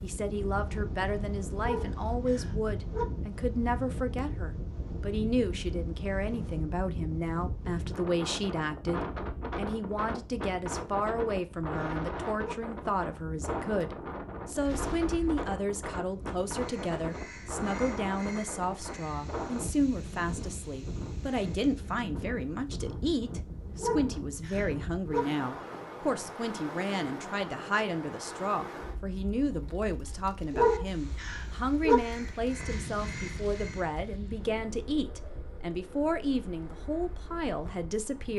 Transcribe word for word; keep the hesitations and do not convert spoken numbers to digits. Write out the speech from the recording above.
He said he loved her better than his life and always would, and could never forget her. But he knew she didn't care anything about him now, after the way she'd acted, and he wanted to get as far away from her and the torturing thought of her as he could. So Squinty and the others cuddled closer together, snuggled down in the soft straw, and soon were fast asleep. But I didn't find very much to eat. Squinty was very hungry now. Poor Squinty ran and tried to hide under the straw, for he knew the boy was talking about him. Hungry Man placed himself before the bread and began to eat, and before evening the whole pile had disappeared.